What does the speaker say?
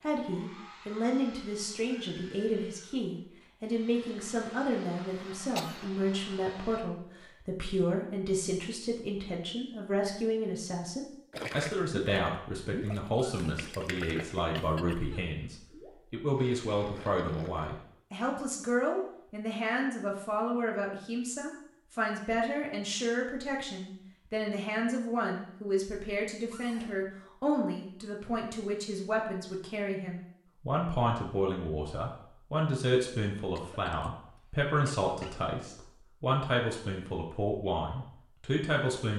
Had he, in lending to this stranger the aid of his key, and in making some other man than himself emerge from that portal, the pure and disinterested intention of rescuing an assassin? As there is a doubt respecting the wholesomeness of the eggs laid by Rupee hens, it will be as well to throw them away. A helpless girl, in the hands of a follower of Ahimsa, finds better and surer protection than in the hands of one who is prepared to defend her only to the point to which his weapons would carry him. 1 pint of boiling water, 1 dessertspoonful of flour, pepper and salt to taste, 1 tablespoonful of port wine, 2 tablespoons